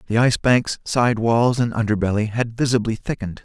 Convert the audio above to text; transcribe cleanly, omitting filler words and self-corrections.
The ice bank's side walls and underbelly had visibly thickened.